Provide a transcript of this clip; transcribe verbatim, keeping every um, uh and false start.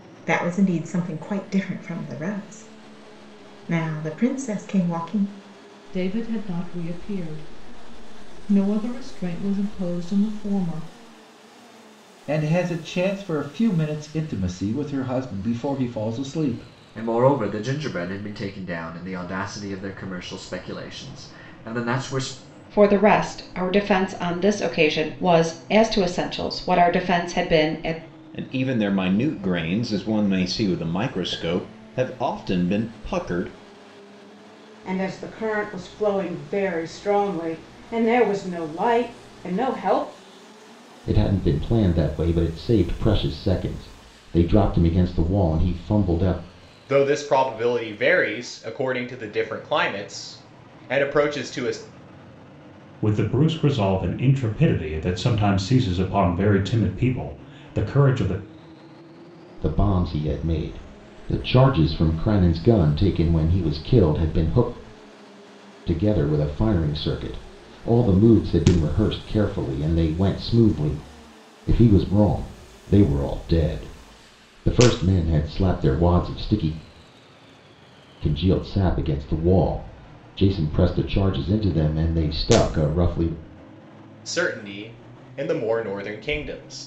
That was indeed something quite different from the rose. Now the princess came walking. David had not reappeared. No other restraint was imposed on the former, and has a chance for a few minutes' intimacy with her husband before he falls asleep. And moreover, the gingerbread had been taken down in the audacity of their commercial speculations, and the nuts were... For the rest, our defense on this occasion was, as to essentials, what our defense had been at... And even their minute grains, as one may see with a microscope, have often been puckered. And as the current was flowing very strongly, and there was no light, and no help... It hadn't been planned that way, but it saved precious seconds. They dropped him against the wall, and he fumbled up. Though this probability varies according to the different climates, and approaches to a... With the brusque resolve and intrepidity that sometimes seizes upon very timid people, the courage of the... The bombs he had made. The charges from Crannon's gun taken when he was killed had been hooked together with a firing circuit. All the moves had been rehearsed carefully, and they went smoothly. If he was wrong, they were all dead. The first men had slapped their wads of sticky, congealed sap against the wall. Jason pressed the charges into them, and they stuck a roughly... certainty in the more northern kingdoms.